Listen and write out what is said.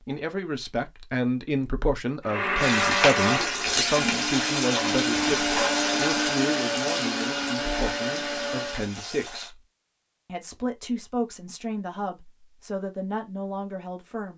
In every respect, and in proportion of 10 to 7, the Constitution was better fitted. Forthwith was more numerous in proportion of 10 to 6. I had split 2 spokes and strained the hub, so that the nut no longer held firm.